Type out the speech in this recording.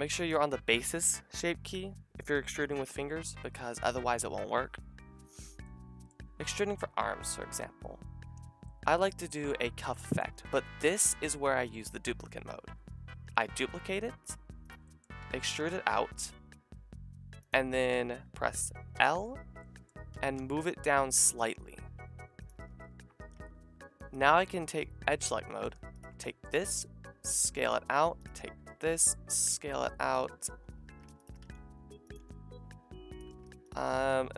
Make sure you're on the basis shape key if you're extruding with fingers, because otherwise it won't work. Extruding for arms, for example. I like to do a cuff effect, but this is where I use the duplicate mode. I duplicate it, extrude it out, and then press L and move it down slightly. Now I can take edge select mode, take this, scale it out, take this, scale it out.